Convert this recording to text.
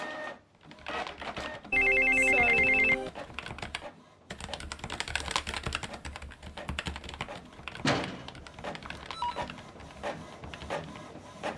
(no speech)